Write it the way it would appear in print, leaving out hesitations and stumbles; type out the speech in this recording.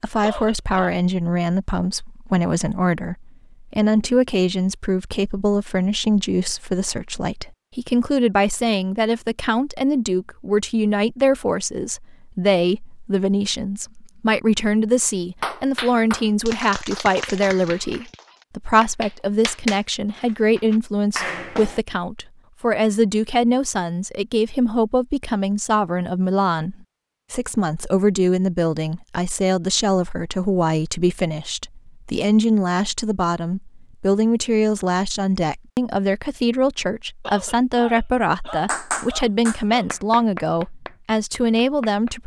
A 5-horsepower engine ran the pumps when it was in order, and on 2 occasions proved capable of furnishing juice for the Searchlight. He concluded by saying that if the Count and the Duke were to unite their forces, they, the Venetians, might return to the sea, and the Florentines would have to fight for their liberty. The prospect of this connection had great influence with the Count, for as the Duke had no sons, it gave him hope of becoming sovereign of Milan. 6 months overdue in the building, I sailed the shell of her to Hawaii to be finished. The engine lashed to the bottom, building materials lashed on deck of their cathedral church of Santa Reparata, which had been commenced long ago, as to enable them to